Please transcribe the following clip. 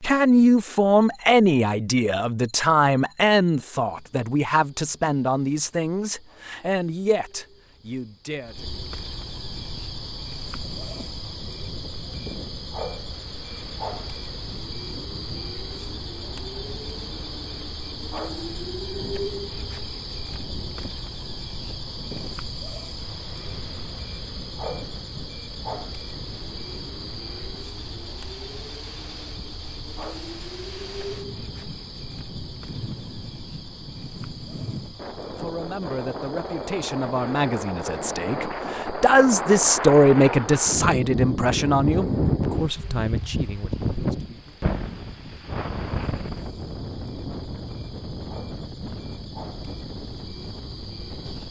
Can you form any idea of the time and thought that we have to spend on these things? And yet, you dare to... Remember that the reputation of our magazine is at stake. Does this story make a decided impression on you? In the course of time, achieving what needs to be...